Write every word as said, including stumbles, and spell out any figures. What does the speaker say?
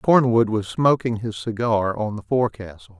Cornwood was smoking his cigar on the forecastle.